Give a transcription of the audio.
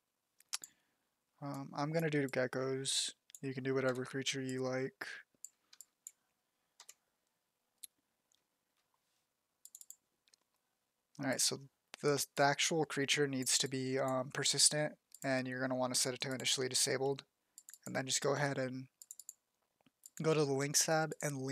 I'm gonna do geckos. You can do whatever creature you like. Alright, so the actual creature needs to be persistent, and you're going to want to set it to initially disabled. And then just go ahead and go to the links tab and